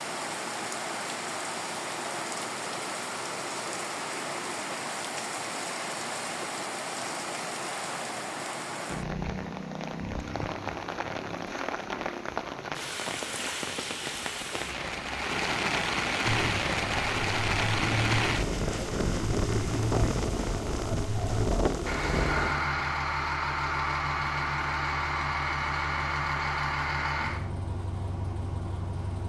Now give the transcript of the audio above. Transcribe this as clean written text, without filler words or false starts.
(no speech)